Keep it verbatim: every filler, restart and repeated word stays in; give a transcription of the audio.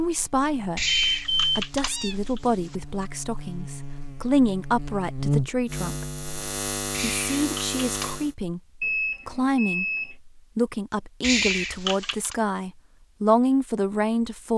We spy her, a dusty little body with black stockings, clinging upright to the tree trunk. We see that she is creeping, climbing, looking up eagerly toward the sky, longing for the rain to fall.